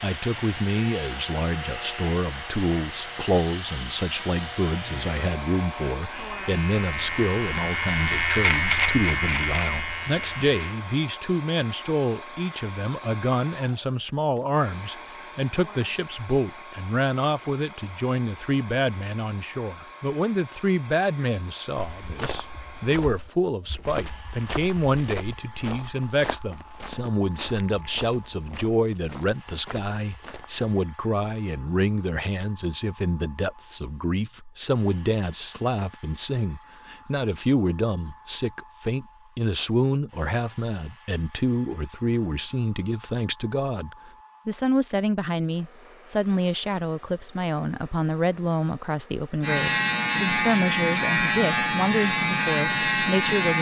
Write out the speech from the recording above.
I took with me as large a store of tools, clothes, and such like goods as I had room for, and men of skill in all kinds of trades to live in the isle. Next day these 2 men stole each of them a gun and some small arms, and took the ship's boat, and ran off with it to join the 3 bad men on shore. But when the 3 bad men saw this, they were full of spite, and came one day to tease and vex them. Some would send up shouts of joy that rent the sky. Some would cry and wring their hands as if in the depths of grief. Some would dance, laugh, and sing. Not a few were dumb, sick, faint, in a swoon, or half mad, and 2 or 3 were seen to give thanks to God. The sun was setting behind me. Suddenly a shadow eclipsed my own upon the red loam across the open grave. To the skirmishers and to Dick, wandering through the forest, nature was